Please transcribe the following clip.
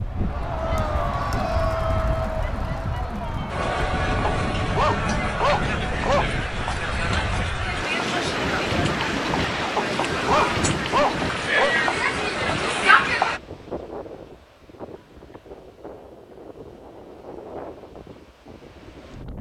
(no speech)